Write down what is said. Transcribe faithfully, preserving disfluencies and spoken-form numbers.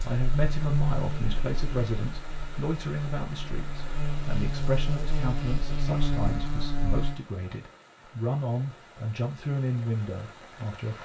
I have met him a mile from his place of residence, loitering about the streets, and the expression of his countenance at such times was most degraded. Run on, and jump through an inn window after a